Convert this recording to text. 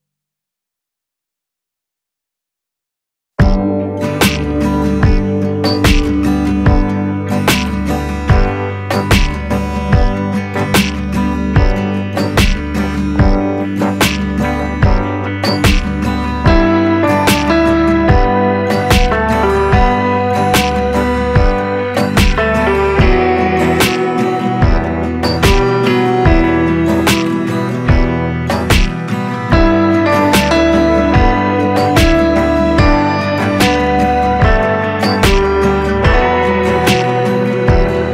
(no speech)